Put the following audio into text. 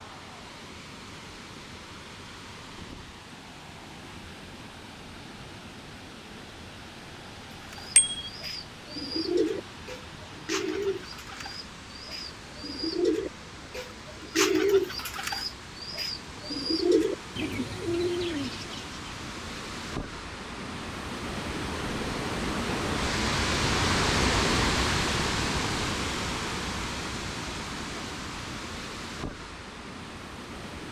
(no speech)